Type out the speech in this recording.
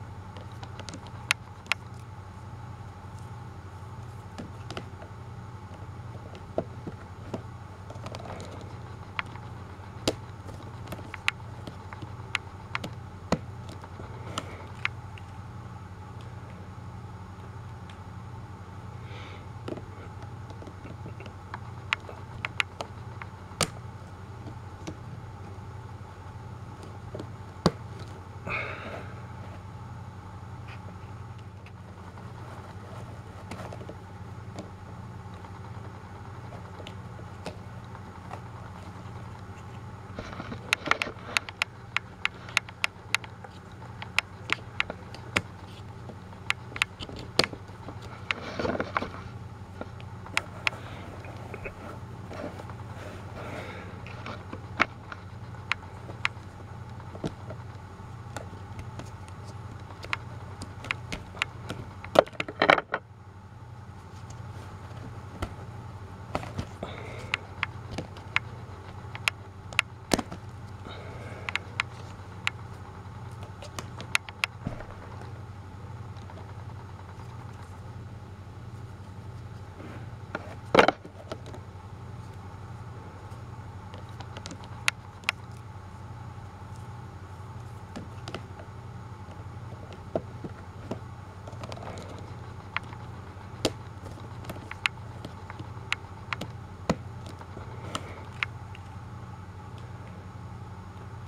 (no speech)